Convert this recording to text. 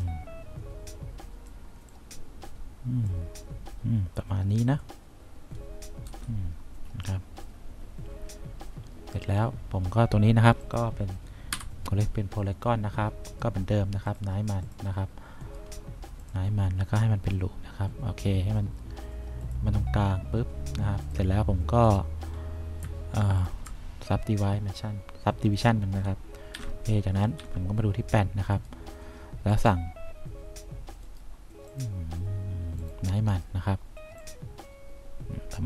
ประมาณนี้นะครับเสร็จแล้วผมก็ตัวนี้นะครับก็เป็นโพลีกอนนะครับก็เป็นเดิมนะครับน้ายมันนะครับน้ายมันแล้วก็ให้มันเป็นลูปนะครับโอเคให้มันตรงกลางปุ๊บนะครับเสร็จแล้วผมก็subdivision นะครับจากนั้นผมก็มาดูที่แป้นนะครับแล้วสั่งน้ายมันนะครับ